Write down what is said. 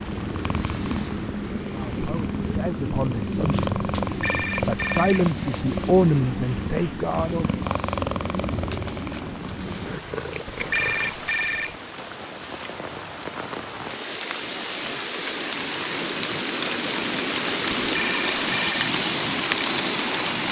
Wow, how it says it on the sunshine that silence is the ornament and safeguard of life.